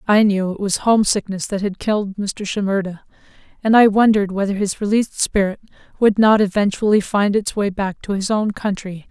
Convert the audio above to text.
I knew it was homesickness that had killed Mr. Shimerda, and I wondered whether his released spirit would not eventually find its way back to his own country